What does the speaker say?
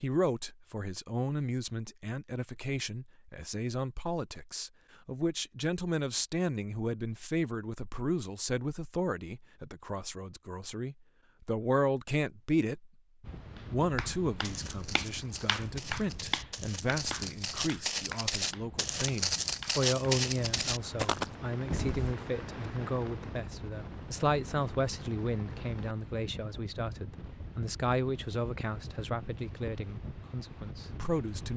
He wrote, for his own amusement and edification, essays on politics, of which gentlemen of standing who had been favoured with a perusal said with authority, at the Crossroads grocery, "The world can't beat it." One or two of these compositions got into print, and vastly increased the author's local fame. For your own ear, also, I am exceedingly fit and can go with the best of them. A slight southwesterly wind came down the glacier as we started, and the sky, which was overcast, has rapidly cleared in consequence. Produce to